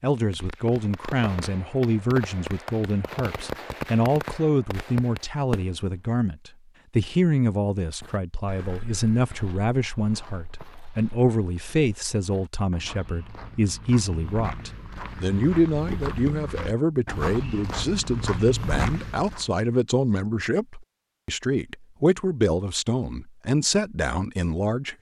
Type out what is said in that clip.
elders with golden crowns, and holy virgins with golden harps, and all clothed with immortality as with a garment. The hearing of all this, cried Pliable, is enough to ravish one's heart. An overly faith, says old Thomas Shepard, is easily wrought. Then you deny that you have ever betrayed the existence of this band outside of its own membership? Street, which were built of stone, and set down in large